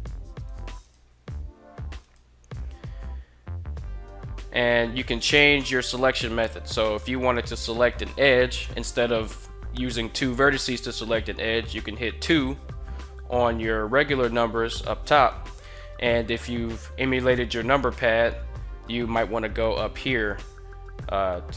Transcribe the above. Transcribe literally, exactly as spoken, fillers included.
And you can change your selection method. So if you wanted to select an edge, instead of using two vertices to select an edge, you can hit two on your regular numbers up top. And if you've emulated your number pad, you might want to go up here uh,